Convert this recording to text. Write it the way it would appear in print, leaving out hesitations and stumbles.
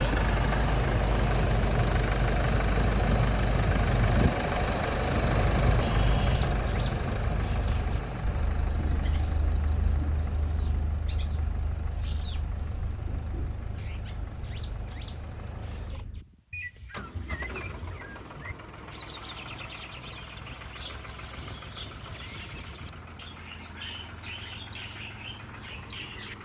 (no speech)